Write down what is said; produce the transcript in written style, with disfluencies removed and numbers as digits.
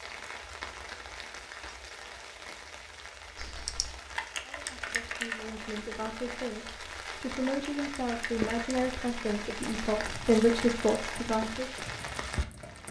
About this thing. To promote yourself to imaginary customs of the epoch in which you fought the gospel.